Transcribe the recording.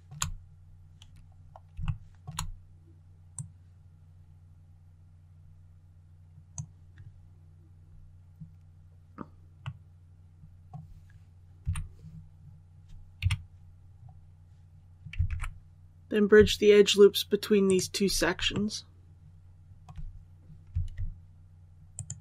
Then bridge the edge loops between these two sections.